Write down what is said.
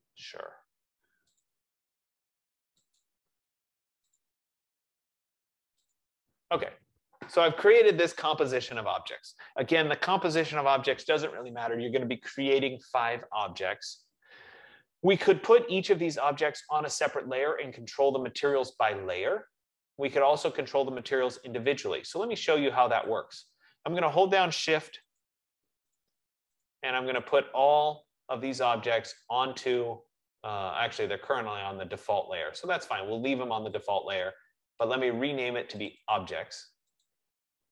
Sure. Okay, so I've created this composition of objects. Again, the composition of objects doesn't really matter. You're going to be creating 5 objects. We could put each of these objects on a separate layer and control the materials by layer. We could also control the materials individually. So let me show you how that works. I'm going to hold down Shift, and I'm going to put all of these objects onto, actually they're currently on the default layer. So that's fine. We'll leave them on the default layer, but let me rename it to be objects.